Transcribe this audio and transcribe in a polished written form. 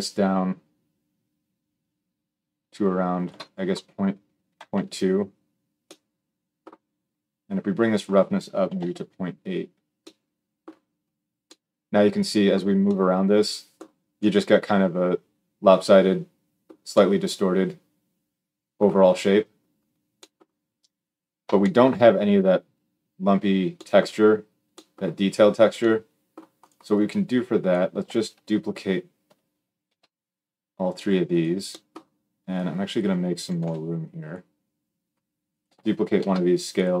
this down to around, I guess, 0.2. And if we bring this roughness up maybe to 0.8, now you can see as we move around this, you just get kind of a lopsided, slightly distorted overall shape. But we don't have any of that lumpy texture, that detailed texture. So what we can do for that, let's just duplicate all three of these. And I'm actually going to make some more room here. Duplicate one of these scales.